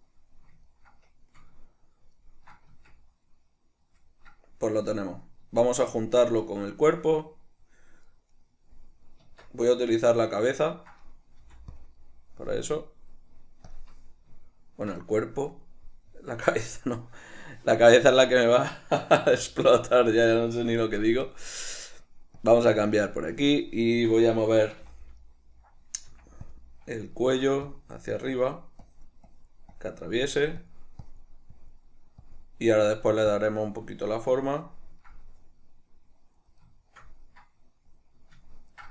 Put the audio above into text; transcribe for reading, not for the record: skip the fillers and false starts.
Pues lo tenemos. Vamos a juntarlo con el cuerpo. Voy a utilizar la cabeza para eso. Bueno, el cuerpo. La cabeza no. La cabeza es la que me va a explotar. Ya no sé ni lo que digo. Vamos a cambiar por aquí y voy a mover el cuello hacia arriba, que atraviese. Y ahora después le daremos un poquito la forma.